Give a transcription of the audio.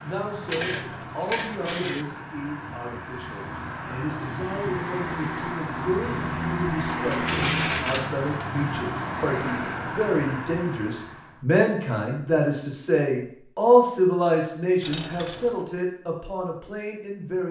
Now, sir, all behind this is artificial. It is designed in order to appear good and to discourage our fellow creatures, or to be very dangerous. Mankind, that is to say, all civilized nations have settled it upon a plain and very